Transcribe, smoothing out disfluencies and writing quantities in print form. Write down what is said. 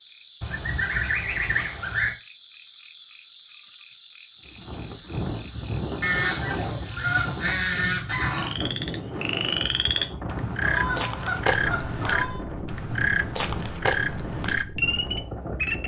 (no speech)